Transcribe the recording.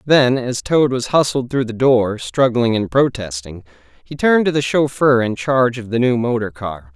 Then, as Toad was hustled through the door, struggling and protesting, he turned to the chauffeur in charge of the new motor car.